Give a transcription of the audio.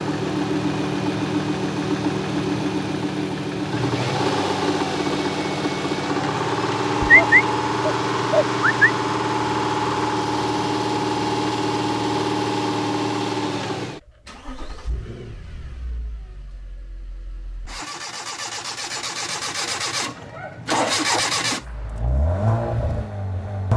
(no speech)